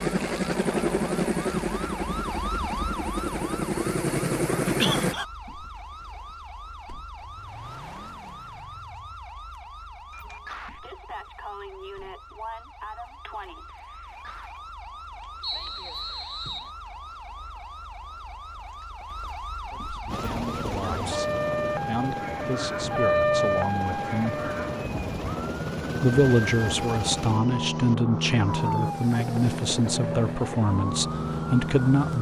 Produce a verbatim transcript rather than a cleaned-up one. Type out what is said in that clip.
calling Unit one, Adam twenty. Thank you. Lives and his spirits along with him. The villagers were astonished and enchanted with the magnificence of their performance, and could not